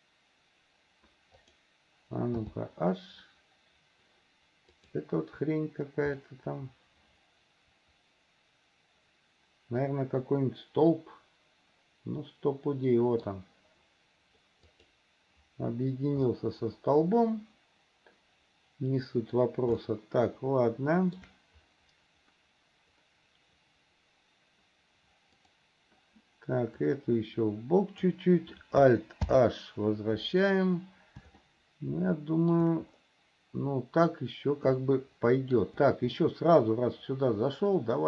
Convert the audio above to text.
А ну-ка, аж. Это вот хрень какая-то там. Наверное, какой-нибудь столб. Ну, 100 пудей, вот он. Объединился со столбом. Не суть вопроса. Так, ладно. Так, эту еще в бок чуть-чуть. Alt-H возвращаем. Я думаю, ну так еще как бы пойдет. Так, еще сразу, раз сюда зашел, давай.